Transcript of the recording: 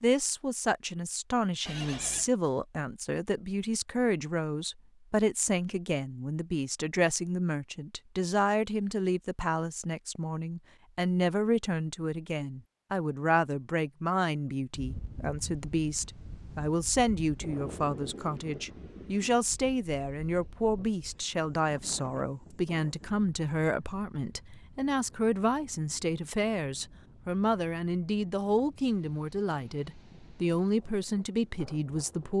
This was such an astonishingly civil answer that Beauty's courage rose, but it sank again when the Beast, addressing the merchant, desired him to leave the palace next morning and never return to it again. "I would rather break mine, Beauty," answered the Beast. "I will send you to your father's cottage. You shall stay there, and your poor Beast shall die of sorrow." Began to come to her apartment and ask her advice in state affairs. Her mother, and indeed the whole kingdom, were delighted. The only person to be pitied was the poor